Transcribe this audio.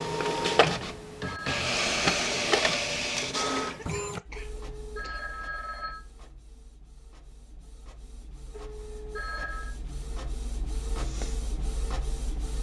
(no speech)